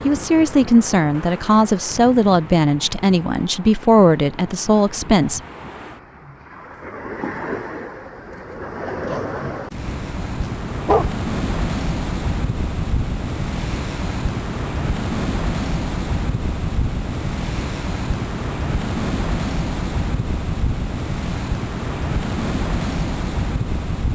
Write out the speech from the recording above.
He was seriously concerned that a cause of so little advantage to anyone should be forwarded at the sole expense